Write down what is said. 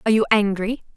Are you angry?